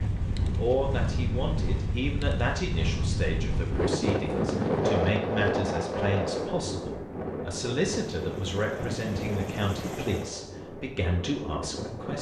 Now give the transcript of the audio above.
or that he wanted, even at that initial stage of the proceedings, to make matters as plain as possible, a solicitor that was representing the county police began to ask questions.